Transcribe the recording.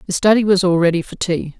The study was all ready for tea.